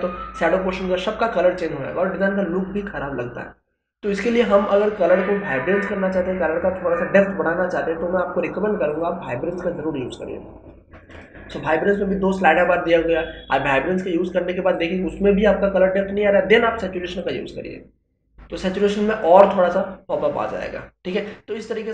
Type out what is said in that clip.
तो shadow portion का सबका कलर चेंज हो जाएगा और डिज़ाइन का लुक भी खराब लगता है। तो इसके लिए हम अगर कलर को वाइब्रेंस करना चाहते हैं, कलर का थोड़ा सा डेप्थ बढ़ाना चाहते हैं, तो मैं आपको रिकमेंड करूँगा आप वाइब्रेंस का जरूर यूज़ करिए। सो वाइब्रेंस में भी 2 स्लाइडर बार दिया गया। आप वाइब्रेंस का यूज़ करने के बाद देखिए उसमें भी आपका कलर डेप्थ नहीं आ रहा है, देन आप सैचुरेशन का यूज़ करिए, तो सैचुरेशन में और थोड़ा सा पॉपअप आ जाएगा। ठीक है, तो इस तरीके